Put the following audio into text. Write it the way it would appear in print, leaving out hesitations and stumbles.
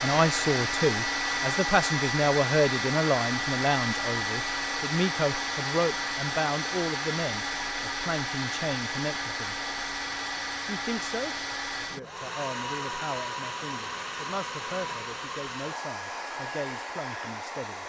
and I saw too, as the passengers now were herded in a line from the lounge oval, that Miko had roped and bound all of the men. A clanking chain connected them. "You think so?" Gripped her arm with all the power of my fingers. It must have hurt her, but she gave no sign. Her gaze clung to me steadily.